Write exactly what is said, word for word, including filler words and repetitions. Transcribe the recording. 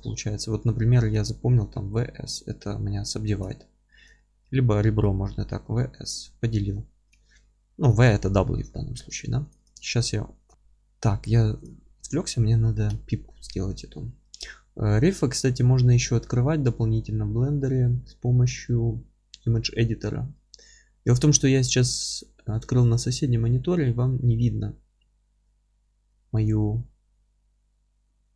получается. Вот, например, я запомнил там ви эс, это у меня subdivide. Либо ребро можно так, ви эс, поделил. Ну, v это w в данном случае, да. Сейчас я... Так, я отвлекся, мне надо пипку сделать эту. Рифы, кстати, можно еще открывать дополнительно в блендере с помощью image editor. Дело в том, что я сейчас открыл на соседнем мониторе, и вам не видно мою